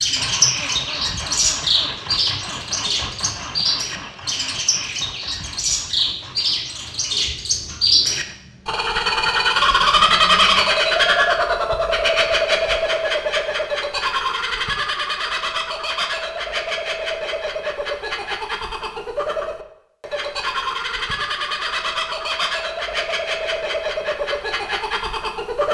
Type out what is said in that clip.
(no speech)